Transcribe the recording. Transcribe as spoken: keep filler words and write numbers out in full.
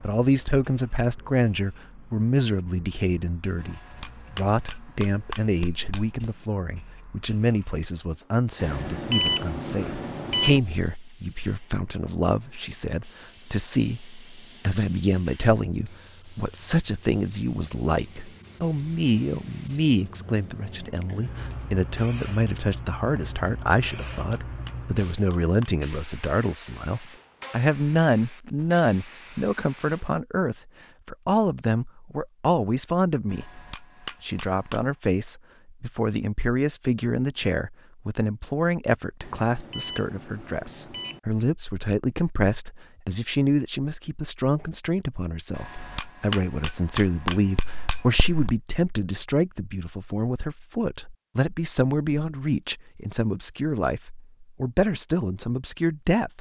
but all these tokens of past grandeur were miserably decayed and dirty. Rot, damp, and age had weakened the flooring, which in many places was unsound and even unsafe. "I came here, you pure fountain of love," she said, "to see, as I began by telling you, what such a thing as you was like." "Oh me, oh me!" exclaimed the wretched Emily, in a tone that might have touched the hardest heart, I should have thought. But there was no relenting in Rosa Dartle's smile. "I have none, none, no comfort upon earth, for all of them were always fond of me." She dropped on her face before the imperious figure in the chair, with an imploring effort to clasp the skirt of her dress. Her lips were tightly compressed, as if she knew that she must keep a strong constraint upon herself. I write what I sincerely believe, or she would be tempted to strike the beautiful form with her foot, let it be somewhere beyond reach, in some obscure life, or better still, in some obscure death.